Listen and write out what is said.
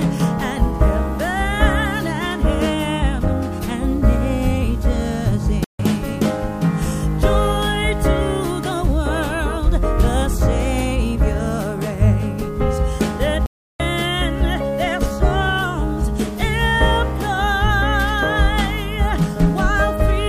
(no speech)